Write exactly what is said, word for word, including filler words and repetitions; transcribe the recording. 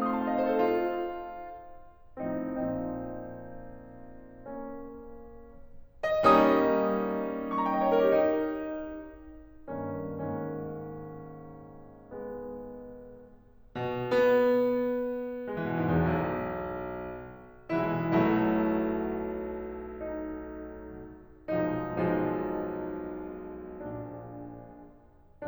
(no speech)